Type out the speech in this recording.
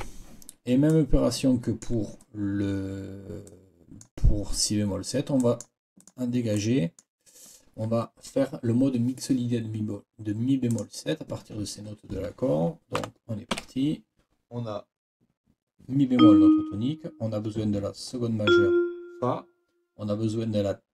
Et même opération que pour si bémol 7, on va en dégager. On va faire le mode mix linéaire de mi bémol 7 à partir de ces notes de l'accord. Donc on est parti. On a mi bémol, notre tonique. On a besoin de la seconde majeure Fa. On a besoin de la